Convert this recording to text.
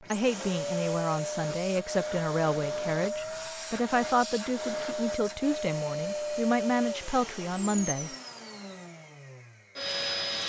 I hate being anywhere on Sunday except in a railway carriage, but if I thought the Duke would keep me till Tuesday morning, we might manage Peltry on Monday."